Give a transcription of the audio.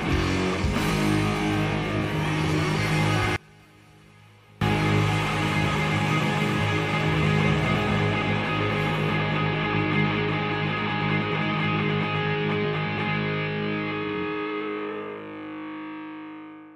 (no speech)